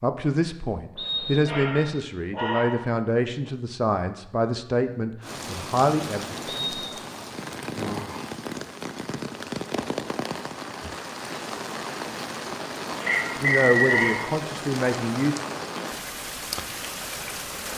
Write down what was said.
Up to this point, it has been necessary to lay the foundation to the science by the statement of highly we know whether we are consciously making use.